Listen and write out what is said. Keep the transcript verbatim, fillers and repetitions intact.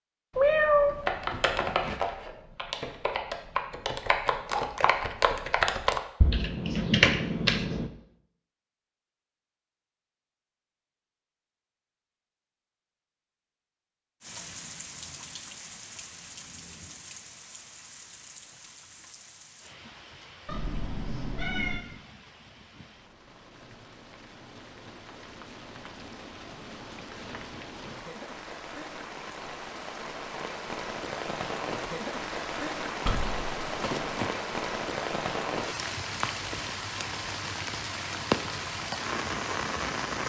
(no speech)